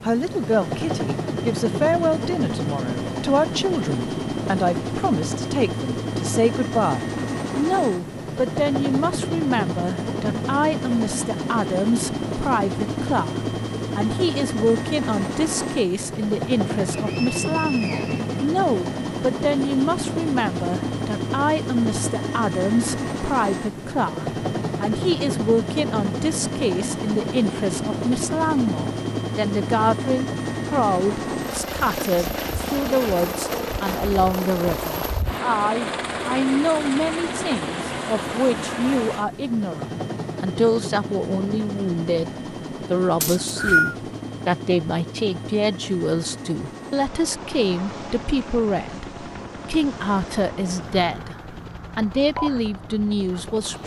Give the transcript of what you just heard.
Her little girl Kitty gives a farewell dinner tomorrow to our children, and I've promised to take them to say goodbye. No, but then you must remember that I am Mr. Adams' private clerk, and he is working on this case in the interest of Miss Langmore. No, but then you must remember that I am Mr. Adams' private clerk, and he is working on this case in the interest of Miss Langmore. Then the gathering crowd scattered through the woods and along the river. I know many things of which you are ignorant, and those that were only wounded the robbers slew, that they might take their jewels too. Letters came, the people read, King Arthur is dead, and they believed the news was